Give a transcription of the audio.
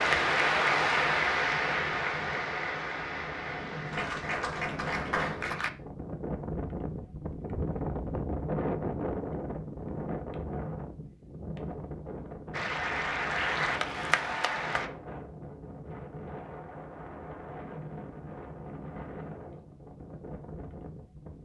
(no speech)